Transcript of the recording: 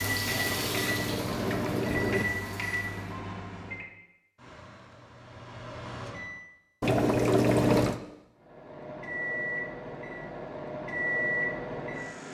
(no speech)